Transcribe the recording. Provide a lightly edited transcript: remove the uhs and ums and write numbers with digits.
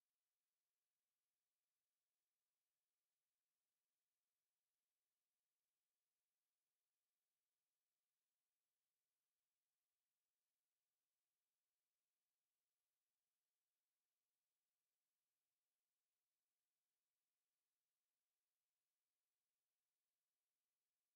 (no speech)